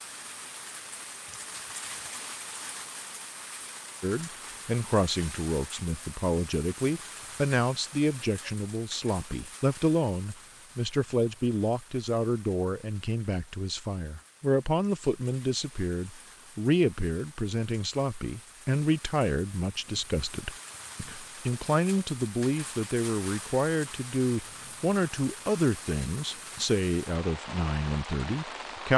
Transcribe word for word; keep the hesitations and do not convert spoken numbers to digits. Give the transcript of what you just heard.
And crossing to Rokesmith apologetically, announced the objectionable Sloppy. Left alone, Mister Fledgeby locked his outer door and came back to his fire, whereupon the footman disappeared, reappeared presenting Sloppy, and retired much disgusted, inclining to the belief that they were required to do one or two other things, say out of nine and thirty,